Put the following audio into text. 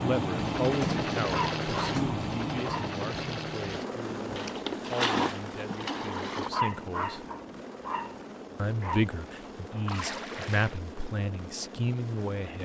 Leopard followed the tower, pursued Demetrius and Marston's way through the already deadly fear of sinkholes. Time, vigor, and ease of mapping, planning, scheming the way ahead.